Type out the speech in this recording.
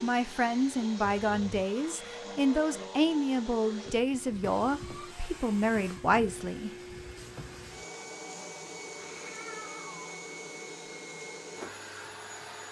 My friends in bygone days, in those amiable days of yore, people married wisely.